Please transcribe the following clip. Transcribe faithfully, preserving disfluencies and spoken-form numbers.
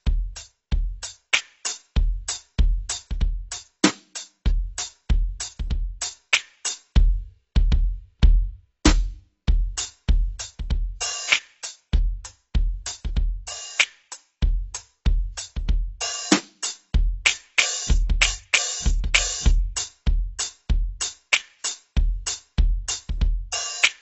(no speech)